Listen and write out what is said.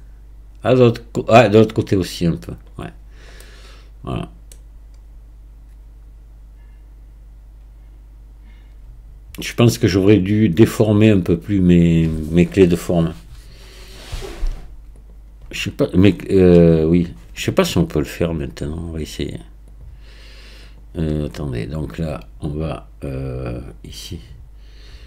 Ah, de l'autre côté aussi un peu. Ouais. Voilà. Je pense que j'aurais dû déformer un peu plus mes clés de forme. Je sais pas, mais oui, je sais pas si on peut le faire maintenant. On va essayer. Attendez, donc là, on va ici.